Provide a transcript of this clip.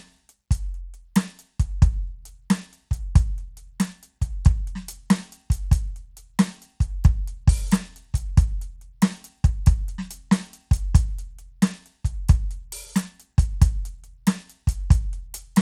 (no speech)